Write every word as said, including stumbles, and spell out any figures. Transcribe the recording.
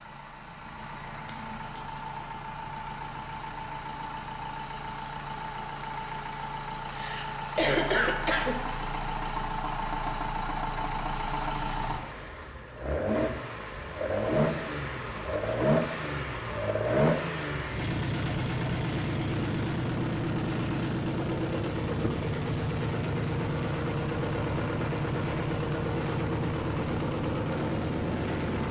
(no speech)